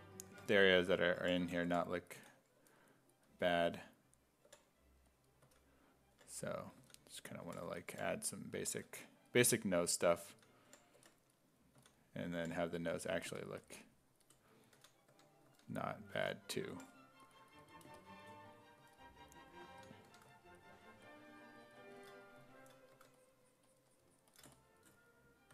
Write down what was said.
the areas that are in here not look bad. So just kind of want to like add some basic nose stuff, and then have the nose actually look not bad too.